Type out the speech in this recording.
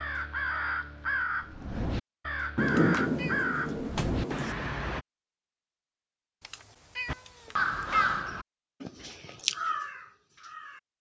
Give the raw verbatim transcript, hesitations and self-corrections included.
(no speech)